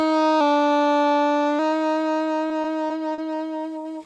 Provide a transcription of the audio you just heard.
(no speech)